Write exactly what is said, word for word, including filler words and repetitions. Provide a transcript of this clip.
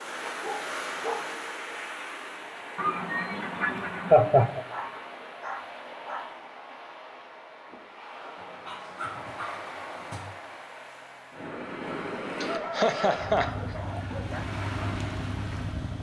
Ha ha ha.